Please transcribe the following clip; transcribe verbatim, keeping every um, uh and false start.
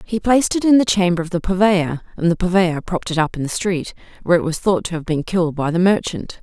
He placed it in the chamber of the purveyor, and the purveyor propped it up in the street, where it was thought to have been killed by the merchant.